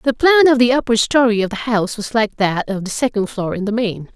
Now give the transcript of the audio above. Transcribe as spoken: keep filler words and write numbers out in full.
The plan of the upper story of the house was like that of the second floor in the main.